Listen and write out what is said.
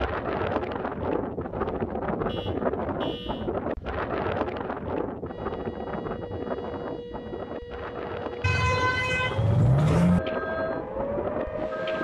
(no speech)